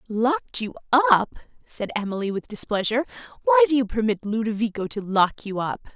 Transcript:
"Locked you up?" said Emily with displeasure. "Why do you permit Ludovico to lock you up?"